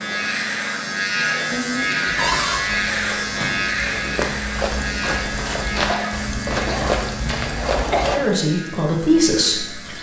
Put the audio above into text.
Heresy called a thesis.